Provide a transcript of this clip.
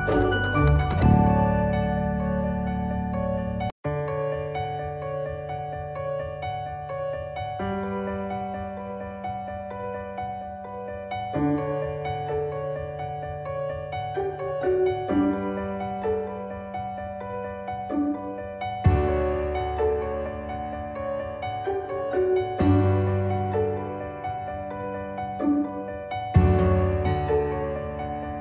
(no speech)